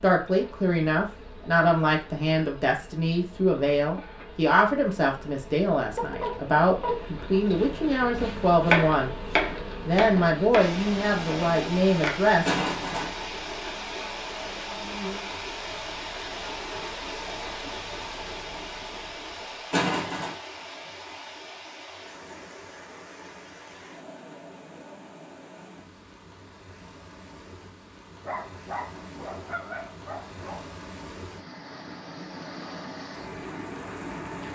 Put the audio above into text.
Darkly, clear enough, not unlike the hand of destiny through a veil, he offered himself to Miss Dale last night, about between the witching hours of 12 and 1. Then, my boy, you have the right name and address.